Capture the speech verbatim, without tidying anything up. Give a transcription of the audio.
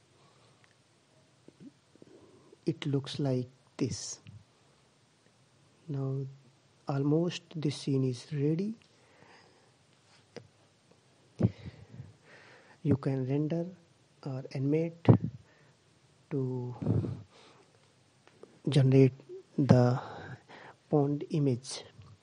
it looks like this. Now almost this scene is ready. You can render or animate to generate the pond image.